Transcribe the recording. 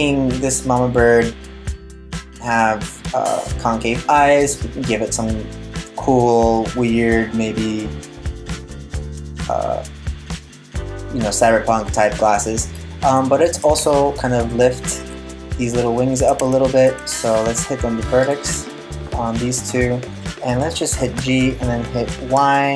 This mama bird have concave eyes. We can give it some cool, weird, maybe cyberpunk type glasses. But it's also kind of lift these little wings up a little bit. So let's hit on the vertex on these two, and let's just hit G and then hit Y.